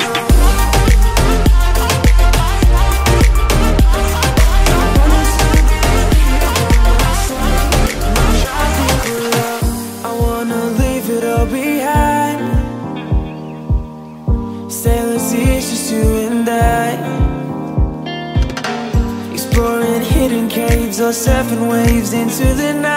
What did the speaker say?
Exploring hidden caves or surfing waves into the night.